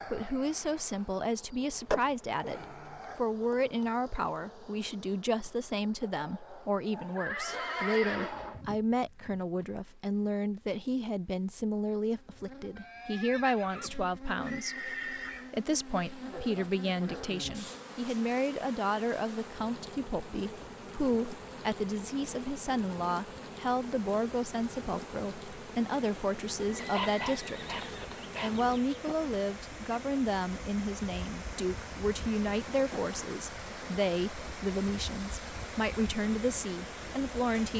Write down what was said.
but who is so simple as to be surprised at it? For were it in our power, we should do just the same to them, or even worse. Later, I met Colonel Woodruff and learned that he had been similarly afflicted. He hereby wants 12 pounds. At this point, Peter began dictation. He had married a daughter of the Count di Poppi, who, at the decease of his son-in-law, held the Borgo San Sepolcro and other fortresses of that district, and while Niccolo lived, governed them in his name. Duke were to unite their forces, they, the Venetians, might return to the sea, and the Florentines